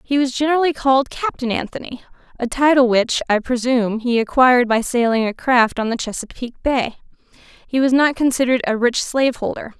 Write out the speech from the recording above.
He was generally called Captain Anthony, a title which, I presume, he acquired by sailing a craft on the Chesapeake Bay. He was not considered a rich slaveholder.